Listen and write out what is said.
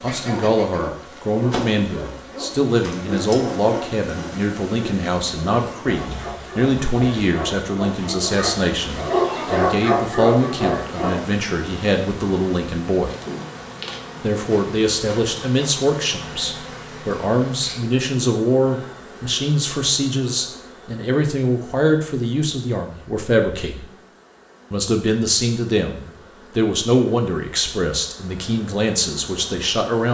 Austin Gulliver, grown-up manhood, still living in his old log cabin near the Lincoln House in Knob Creek, nearly 20 years after Lincoln's assassination, and gave the following account of an adventure he had with the little Lincoln boy. Therefore, they established immense workshops, where arms, munitions of war, machines for sieges, and everything required for the use of the army were fabricated. It must have been the scene to them. There was no wonder expressed in the keen glances which they shot around